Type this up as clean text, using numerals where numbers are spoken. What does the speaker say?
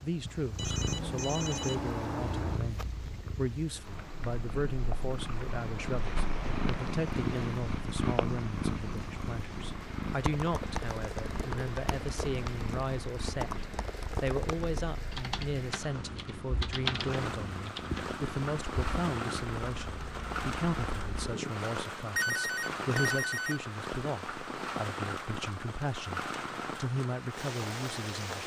These troops, so long as they were in Altan Lane, were useful by diverting the forces of Irish rebels and protecting in the north the small remnants of the British planters. I do not, however, remember ever seeing them rise or set. They were always up near the centre before the dream dawned on me. With the most profound dissimulation, he counterfeited such remorse of conscience that his execution was put off, out of mere Christian compassion, till he might recover the use of his English